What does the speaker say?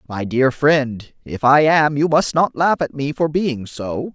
My dear friend, if I am, you must not laugh at me for being so.